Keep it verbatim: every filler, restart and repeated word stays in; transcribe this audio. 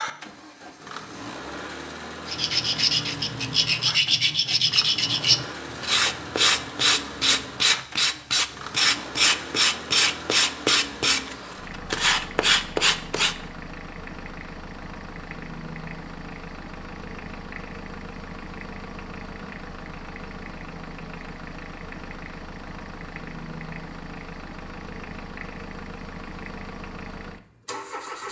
(no speech)